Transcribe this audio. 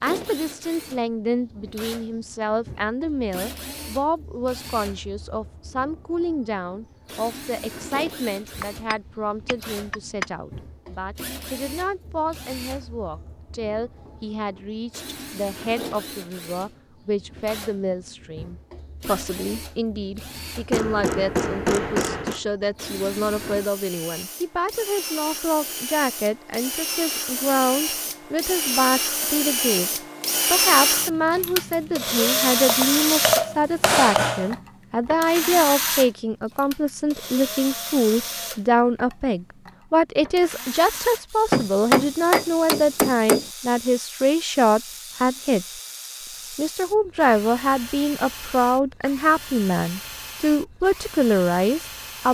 As the distance lengthened between himself and the mill, Bob was conscious of some cooling down of the excitement that had prompted him to set out. But he did not pause in his walk till he had reached the head of the river which fed the mill stream. Possibly, indeed, he came like that on purpose to show that he was not afraid of anyone. He patted his Norfolk jacket and took his ground with his back to the gate. Perhaps the man who said the thing had a gleam of satisfaction at the idea of taking a complacent-looking fool down a peg. But it is just as possible he did not know at that time that his stray shot had hit. Mr. Hoopdriver had been a proud and happy man. To particularize,